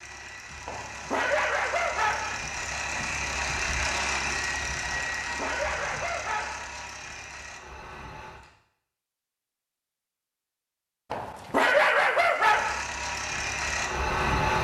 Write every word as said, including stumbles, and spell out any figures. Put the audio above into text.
(no speech)